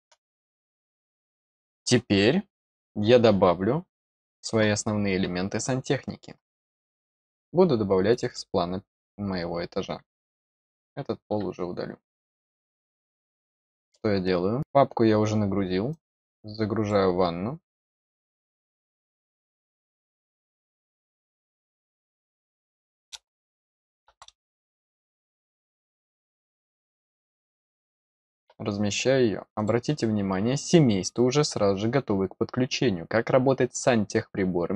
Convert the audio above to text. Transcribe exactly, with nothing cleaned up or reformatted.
Теперь я добавлю свои основные элементы сантехники. Буду добавлять их с плана моего этажа. Этот пол уже удалю. Что я делаю? Папку я уже нагрузил. Загружаю ванну. Размещаю ее. Обратите внимание, семейство уже сразу же готовы к подключению. Как работать с сантехприборами